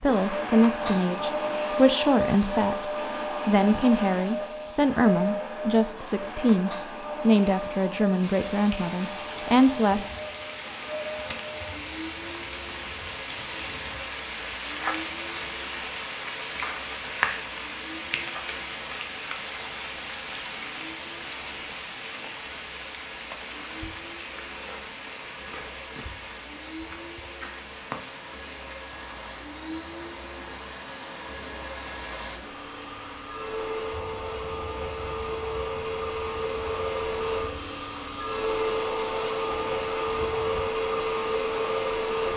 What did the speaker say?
Phillis, the next in age, was short and fat; then came Harry; then Erma, just 16, named after a German great grandmother; and last